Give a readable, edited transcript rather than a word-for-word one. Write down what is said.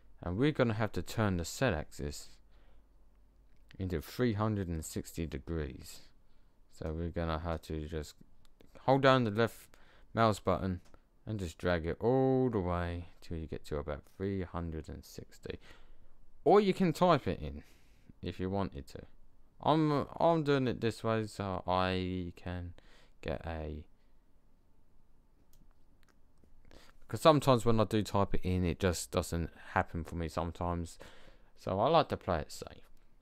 And we're going to have to turn the Z-axis into 360 degrees. So we're going to have to just hold down the left mouse button and just drag it all the way till you get to about 360. Or you can type it in if you wanted to. I'm doing it this way so I can get a, because sometimes when I do type it in, it just doesn't happen for me sometimes, so I like to play it safe.